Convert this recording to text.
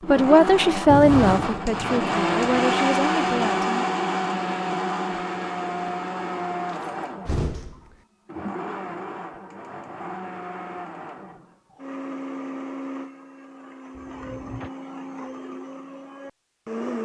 But whether she fell in love with Petruchio or whether she was only glad